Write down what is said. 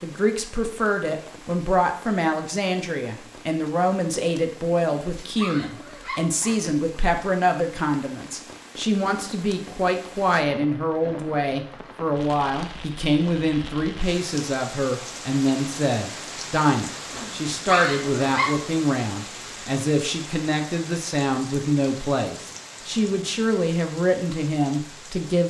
The Greeks preferred it when brought from Alexandria, and the Romans ate it boiled with cumin and seasoned with pepper and other condiments. She wants to be quite quiet in her old way for a while. He came within 3 paces of her and then said, "Dinah." She started without looking round, as if she connected the sound with no place. She would surely have written to him to give